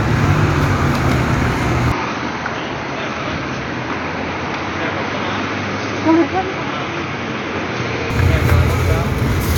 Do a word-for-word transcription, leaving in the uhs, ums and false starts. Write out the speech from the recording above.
(no speech)